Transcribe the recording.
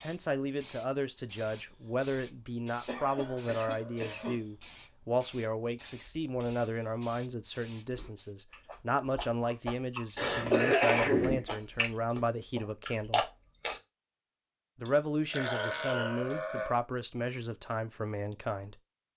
Hence I leave it to others to judge, whether it be not probable that our ideas do, whilst we are awake, succeed one another in our minds at certain distances, not much unlike the images in the inside of a lantern turned round by the heat of a candle. The revolutions of the sun and moon, the properest measures of time for mankind.